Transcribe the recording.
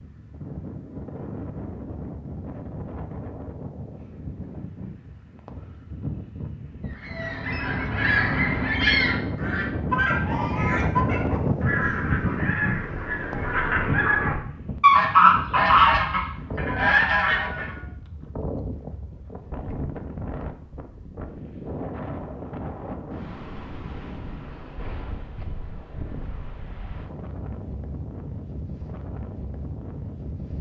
(no speech)